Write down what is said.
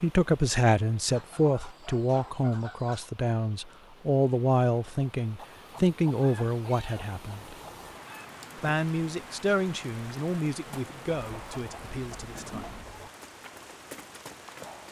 He took up his hat and set forth to walk home across the downs, all the while thinking over what had happened. Band music, stirring tunes, and all music with go to it appeals to this time.